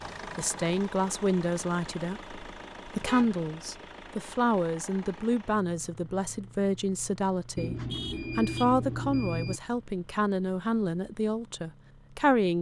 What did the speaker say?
The stained glass windows lighted up, the candles, the flowers and the blue banners of the Blessed Virgin's sodality, and Father Conroy was helping Canon O'Hanlon at the altar, carrying